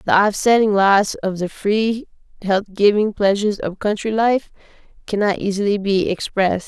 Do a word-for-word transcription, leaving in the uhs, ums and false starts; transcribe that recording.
The offsetting loss of the free, health-giving pleasures of country life cannot easily be expressed.